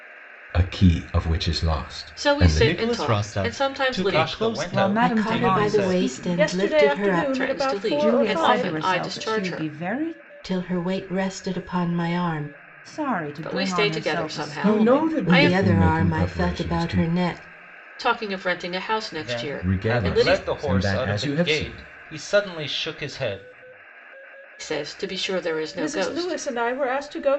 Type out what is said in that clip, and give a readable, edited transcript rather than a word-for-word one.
a key of which is lost. So we sit and talk, and sometimes Lydia closed the window. I caught her by the waist and lifted her up, threatens to leave, and often I discharge her, till her weight rested upon my arm. But we stayed together somehow. With the other arm I felt about her neck. Talking of renting a house next year. And Lydia led the horse out of the gate. He suddenly shook his head. Says to be sure there is no ghost. Mrs. Lewis and I were asked to go